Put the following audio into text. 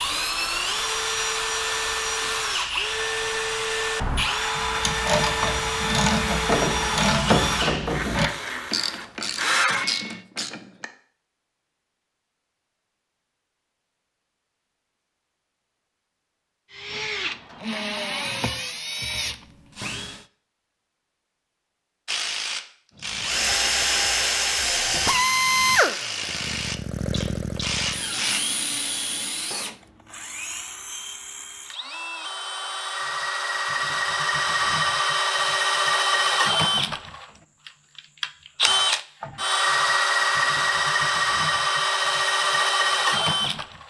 (no speech)